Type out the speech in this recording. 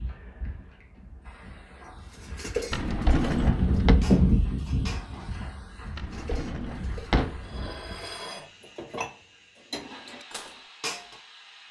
(no speech)